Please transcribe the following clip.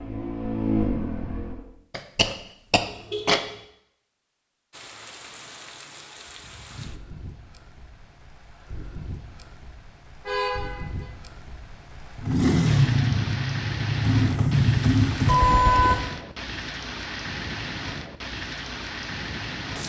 (no speech)